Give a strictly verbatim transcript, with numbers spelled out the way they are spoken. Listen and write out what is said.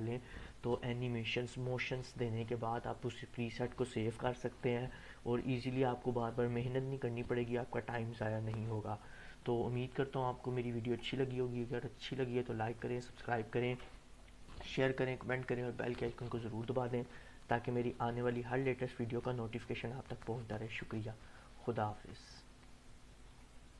लें तो animations motions देने के बाद आप उस प्रीसेट को सेव कर सकते हैं और इजीली आपको बार बार मेहनत नहीं करनी पड़ेगी, आपका टाइम ज़ाया नहीं होगा। तो उम्मीद करता हूँ आपको मेरी वीडियो अच्छी लगी होगी। अगर अच्छी लगी है तो लाइक करें, सब्सक्राइब करें, शेयर करें, कमेंट करें और बेल के आइकन को ज़रूर दबा दें ताकि मेरी आने वाली हर लेटेस्ट वीडियो का नोटिफिकेशन आप तक पहुँचता रहे। शुक्रिया, खुदा हाफिज़।